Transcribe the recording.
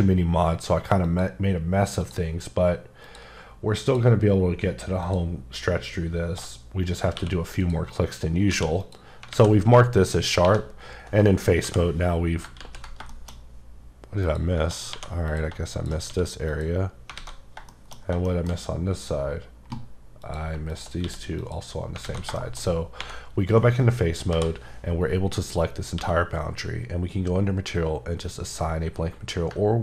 many mods, so I kind of made a mess of things, but we're still going to be able to get to the home stretch through this. We just have to do a few more clicks than usual. So we've marked this as sharp, and in face mode now we've... What did I miss? Alright, I guess I missed this area. And what did I miss on this side? I missed these two also on the same side. So we go back into face mode and we're able to select this entire boundary, and we can go under material and just assign a blank material, or